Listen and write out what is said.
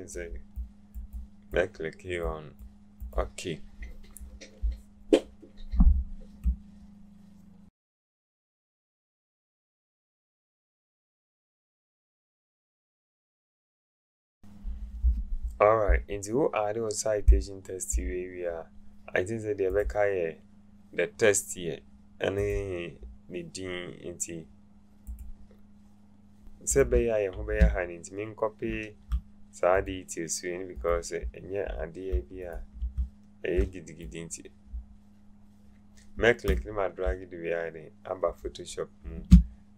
Megklik Ion aqui. Alright, into who add a citation test area. I think that the test here and the D into Sebay, I hope I had it mean copy so details soon because a idea a giddy into make like them drag it behind about Photoshop.